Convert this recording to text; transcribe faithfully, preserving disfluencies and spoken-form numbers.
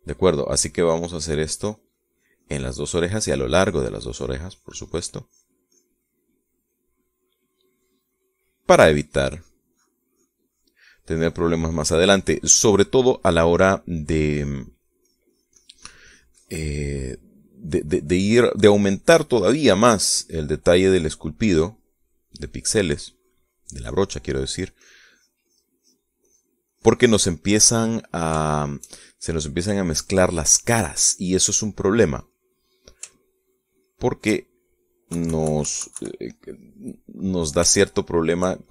¿De acuerdo? Así que vamos a hacer esto en las dos orejas y a lo largo de las dos orejas, por supuesto, para evitar tener problemas más adelante, sobre todo a la hora de, eh, de, de, de ir, de aumentar todavía más el detalle del esculpido de píxeles, de la brocha quiero decir, porque nos empiezan a, se nos empiezan a mezclar las caras y eso es un problema, porque nos, eh, nos da cierto problema